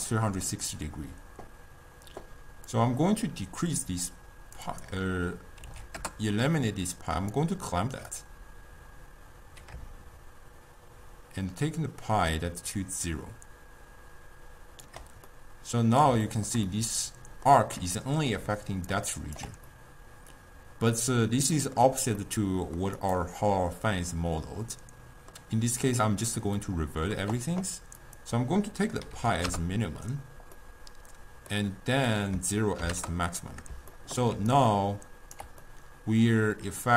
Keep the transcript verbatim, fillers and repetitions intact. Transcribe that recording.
three hundred sixty degree. So I'm going to decrease this pi, uh, eliminate this pi. I'm going to clamp that. And taking the pi, that's to zero. So now you can see this arc is only affecting that region. But uh, this is opposite to what our how our fan is modeled. In this case, I'm just going to revert everything. So I'm going to take the pi as minimum and then zero as the maximum. So now we're effect